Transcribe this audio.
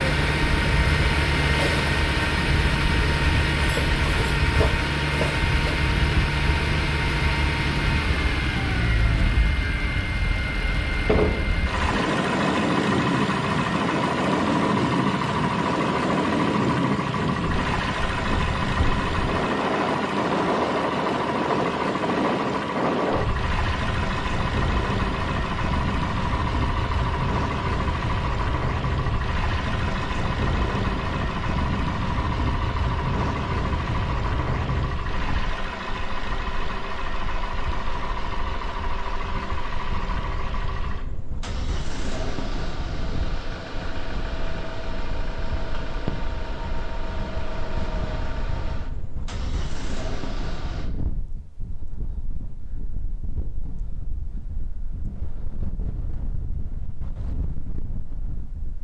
(no speech)